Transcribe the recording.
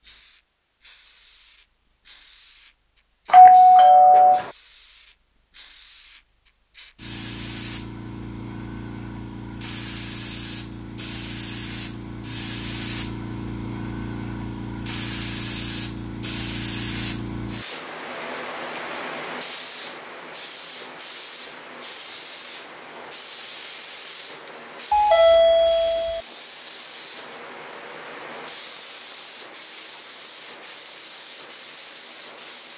(no speech)